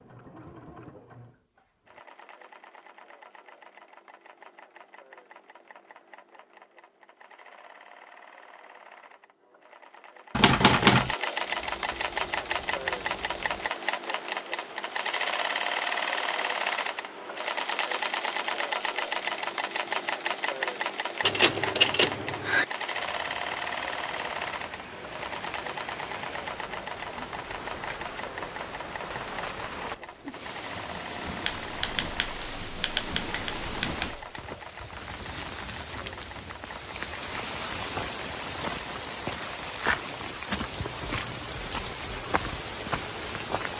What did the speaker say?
(no speech)